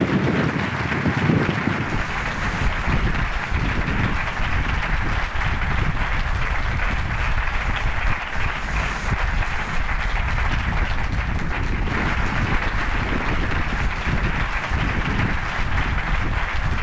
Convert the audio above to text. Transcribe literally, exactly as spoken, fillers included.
(no speech)